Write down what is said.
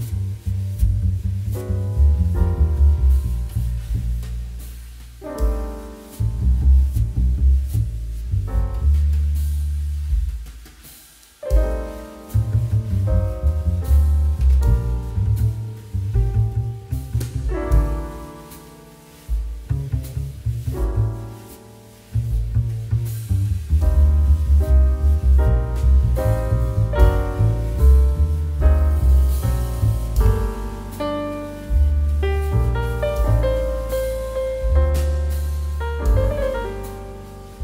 (no speech)